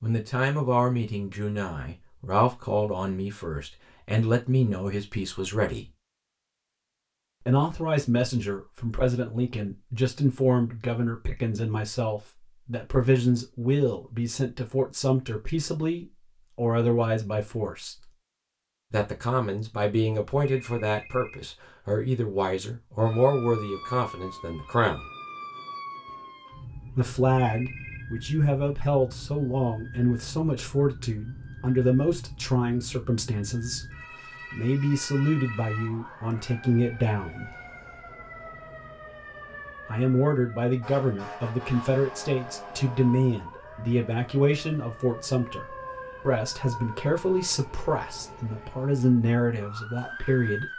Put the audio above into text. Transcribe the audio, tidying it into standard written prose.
When the time of our meeting drew nigh, Ralph called on me first, and let me know his piece was ready. An authorized messenger from President Lincoln just informed Governor Pickens and myself that provisions will be sent to Fort Sumter peaceably or otherwise by force. That the Commons, by being appointed for that purpose, are either wiser or more worthy of confidence than the Crown. The flag, which you have upheld so long and with so much fortitude under the most trying circumstances, may be saluted by you on taking it down. I am ordered by the Governor of the Confederate States to demand the evacuation of Fort Sumter. Rest has been carefully suppressed in the partisan narratives of that period